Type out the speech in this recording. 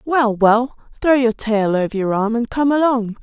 Well, throw your tail over your arm and come along.